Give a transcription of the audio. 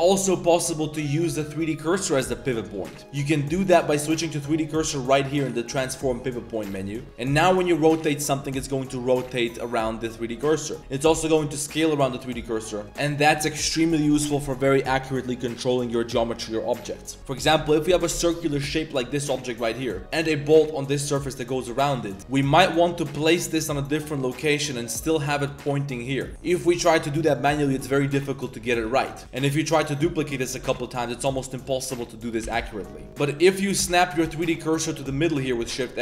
Also possible to use the 3D cursor as the pivot point. You can do that by switching to 3D cursor right here in the transform pivot point menu. And now when you rotate something, it's going to rotate around the 3D cursor. It's also going to scale around the 3D cursor. And that's extremely useful for very accurately controlling your geometry or objects. For example, if we have a circular shape like this object right here and a bolt on this surface that goes around it, we might want to place this on a different location and still have it pointing here. If we try to do that manually, it's very difficult to get it right. And if you try to duplicate this a couple times, it's almost impossible to do this accurately. But if you snap your 3D cursor to the middle here with Shift